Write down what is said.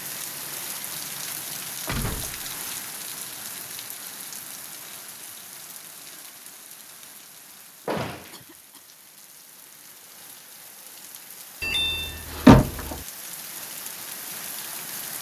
(no speech)